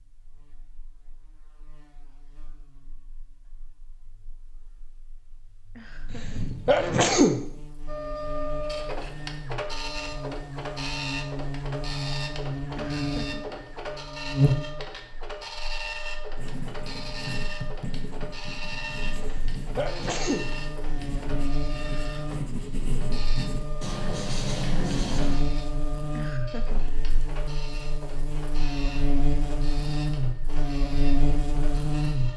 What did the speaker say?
(no speech)